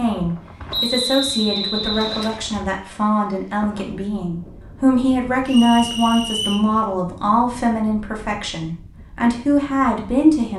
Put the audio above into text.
pain is associated with the recollection of that fond and elegant being, whom he had recognized once as the model of all feminine perfection, and who had been to him